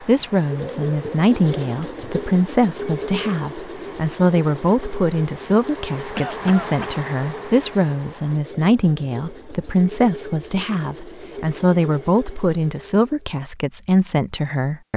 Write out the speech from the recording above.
This rose and this nightingale the princess was to have, and so they were both put into silver caskets and sent to her. This rose and this nightingale the princess was to have, and so they were both put into silver caskets and sent to her.